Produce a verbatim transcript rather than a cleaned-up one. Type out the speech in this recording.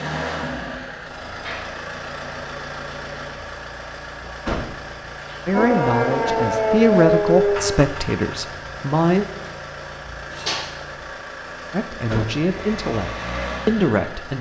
Sharing knowledge as theoretical spectators. Mind. Direct energy of intellect. Indirect and